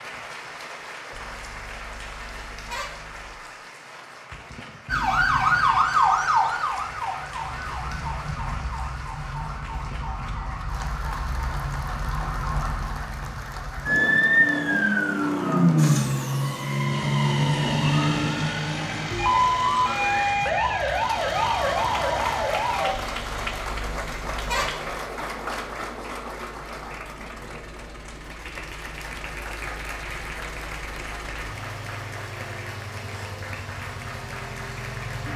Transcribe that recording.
(no speech)